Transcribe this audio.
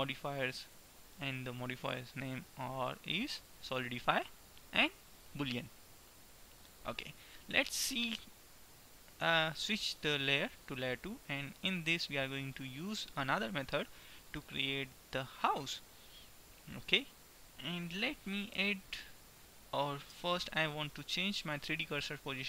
modifiers, and the modifiers name is solidify and boolean. Okay, let's see switch the layer to layer 2, and in this we are going to use another method to create the house. Okay, and let me add, or first I want to change my 3D cursor position